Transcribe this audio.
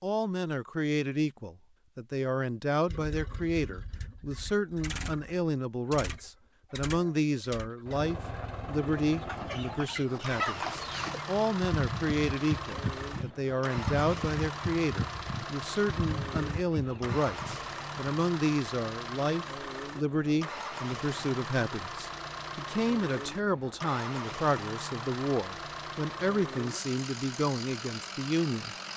all men are created equal, that they are endowed by their Creator with certain unalienable rights, that among these are life, liberty, and the pursuit of happiness. All men are created equal, that they are endowed by their Creator with certain unalienable rights, that among these are life, liberty, and the pursuit of happiness. It came at a terrible time in the progress of the war, when everything seemed to be going against the Union.